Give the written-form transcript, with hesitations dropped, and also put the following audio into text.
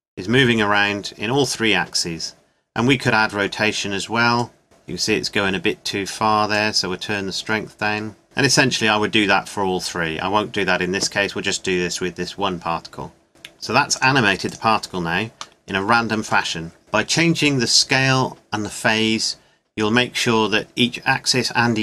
is moving around in all 3 axes, and we could add rotation as well. You can see it's going a bit too far there, so we'll turn the strength down. And essentially I would do that for all 3. I won't do that in this case, we'll just do this with this one particle. So that's animated the particle now in a random fashion. By changing the scale and the phase, you'll make sure that each axis and